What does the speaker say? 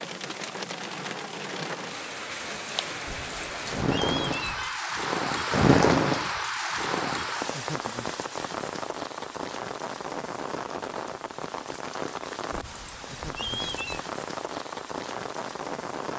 (no speech)